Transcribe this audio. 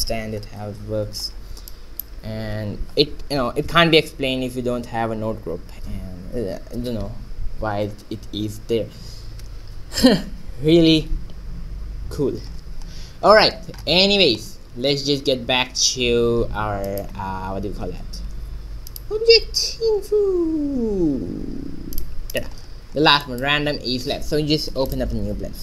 understand it, how it works, and it can't be explained if you don't have a node group, and I don't know why it is there. Really cool. All right, anyways, let's just get back to our what do you call that, object info. The last one, random is left. So you just open up a new blend.